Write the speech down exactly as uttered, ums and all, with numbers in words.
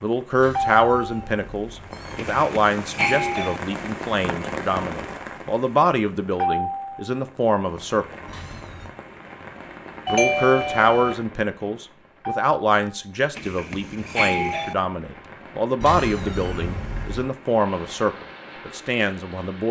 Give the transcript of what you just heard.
little curved towers and pinnacles, with outlines suggestive of leaping flames predominant, while the body of the building is in the form of a circle. Little curved towers and pinnacles, with outlines suggestive of leaping flames predominate, while the body of the building is in the form of a circle that stands upon the border